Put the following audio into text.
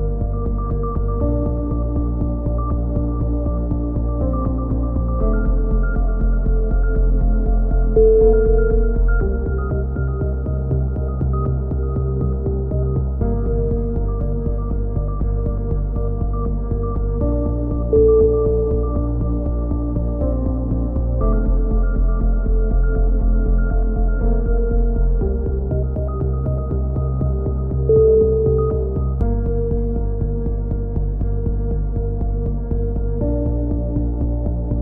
(no speech)